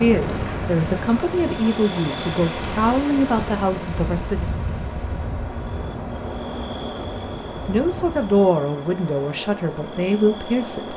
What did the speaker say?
is, there is a company of evil youths who go prowling about the houses of our city. No sort of door or window or shutter but they will pierce it,